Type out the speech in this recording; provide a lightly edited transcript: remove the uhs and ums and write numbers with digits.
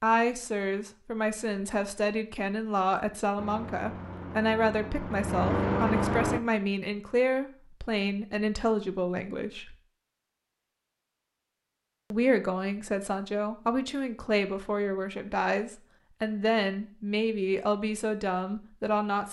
I, sirs, for my sins have studied canon law at Salamanca, and I rather pique myself on expressing my mean in clear, plain, and intelligible language. We are going, said Sancho. I'll be chewing clay before your worship dies, and then, maybe, I'll be so dumb that I'll not